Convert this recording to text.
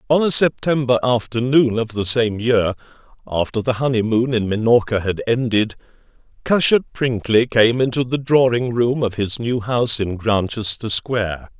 On a September afternoon of the same year, after the honeymoon in Minorca had ended, Cushat Prinkly came into the drawing-room of his new house in Grantchester Square.